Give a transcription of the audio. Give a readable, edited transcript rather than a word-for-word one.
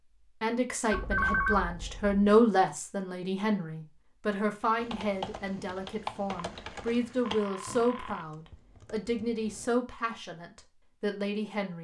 and excitement had blanched her no less than Lady Henry, but her fine head and delicate form breathed a will so proud, a dignity so passionate, that Lady Henry